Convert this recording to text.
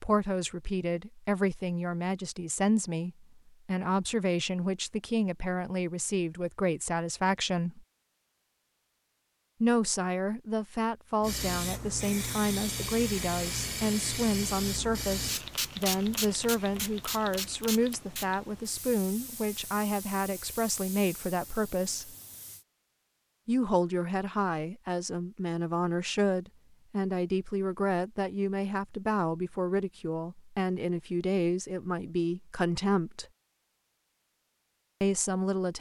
Porthos repeated, "Everything your Majesty sends me," an observation which the king apparently received with great satisfaction. "No, sire, the fat falls down at the same time as the gravy does, and swims on the surface. Then the servant who carves removes the fat with a spoon, which I have had expressly made for that purpose." "You hold your head high, as a man of honor should, and I deeply regret that you may have to bow before ridicule, and in a few days it might be contempt." Some little